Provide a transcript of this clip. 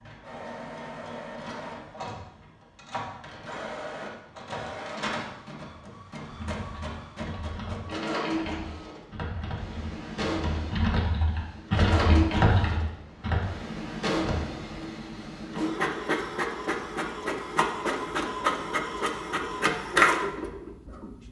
(no speech)